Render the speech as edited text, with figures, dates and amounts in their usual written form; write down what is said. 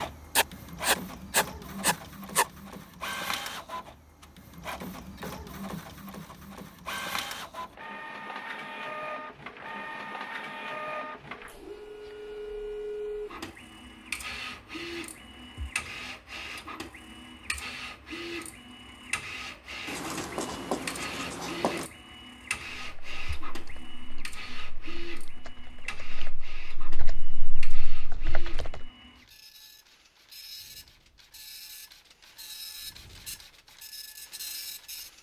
(no speech)